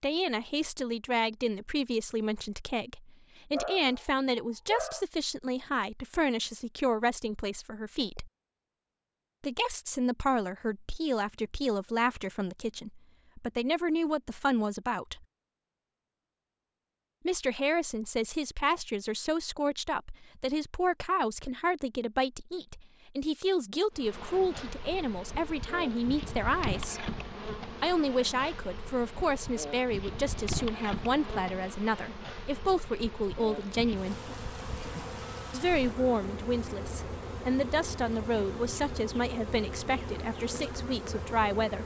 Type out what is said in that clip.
Diana hastily dragged in the previously mentioned keg, and Anne found that it was just sufficiently high to furnish a secure resting place for her feet. The guests in the parlor heard peal after peal of laughter from the kitchen, but they never knew what the fun was about. Mr. Harrison says his pastures are so scorched up that his poor cows can hardly get a bite to eat, and he feels guilty of cruelty to animals every time he meets their eyes. I only wish I could, for of course Miss Barry would just as soon have one platter as another, if both were equally old and genuine. It was very warm and windless, and the dust on the road was such as might have been expected after 6 weeks of dry weather.